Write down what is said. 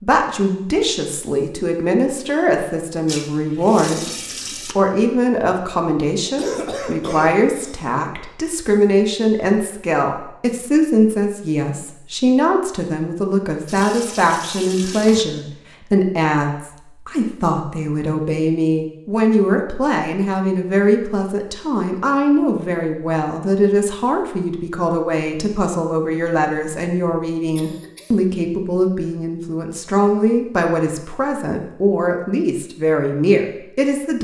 but judiciously to administer a system of reward or even of commendation requires tact, discrimination, and skill. If Susan says yes, she nods to them with a look of satisfaction and pleasure, and adds, "I thought they would obey me. When you are at play and having a very pleasant time, I know very well that it is hard for you to be called away to puzzle over your letters and your reading. Only capable of being influenced strongly by what is present or at least very near. It is the